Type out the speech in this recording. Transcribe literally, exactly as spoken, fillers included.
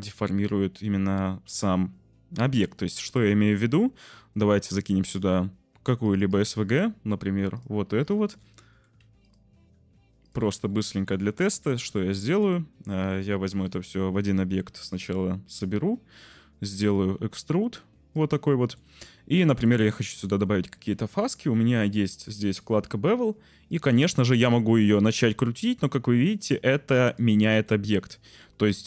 деформирует именно сам объект. То есть, что я имею в виду? Давайте закинем сюда какую-либо эс ви джи, например, вот эту вот. Просто быстренько для теста, что я сделаю? Я возьму это все в один объект, сначала соберу, сделаю extrude, вот такой вот. И, например, я хочу сюда добавить какие-то фаски. У меня есть здесь вкладка Bevel. И, конечно же, я могу ее начать крутить, но, как вы видите, это меняет объект. То есть